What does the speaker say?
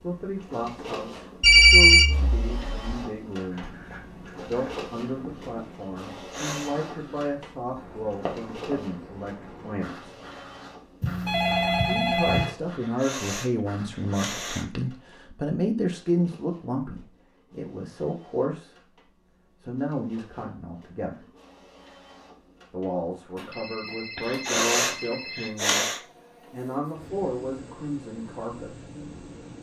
Flippity flop up, big room, built under the platform and lighted by a soft glow from hidden electric lamps. We tried stuffing ours with hay once, remarked Pumpkin, but it made their skins look lumpy. It was so coarse, so now we use cotton altogether. The walls were covered with bright yellow silk hangings, and on the floor was a crimson carpet.